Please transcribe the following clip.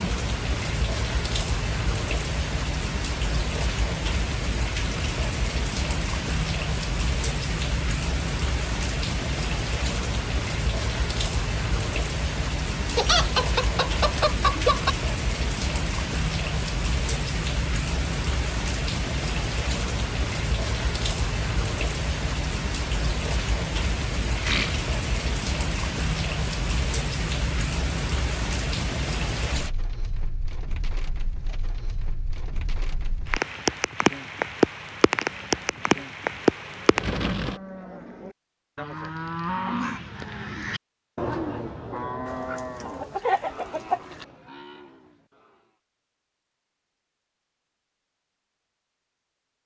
(no speech)